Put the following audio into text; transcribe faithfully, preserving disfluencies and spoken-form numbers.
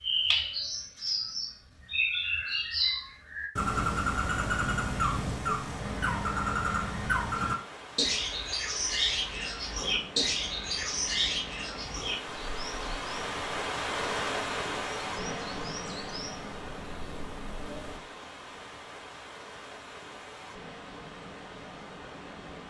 (no speech)